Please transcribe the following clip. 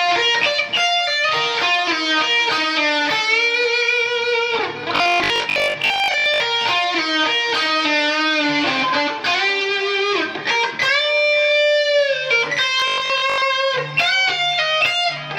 (no speech)